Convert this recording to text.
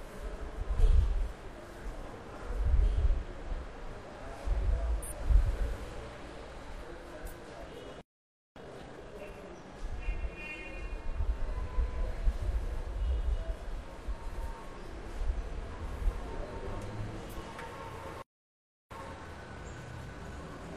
(no speech)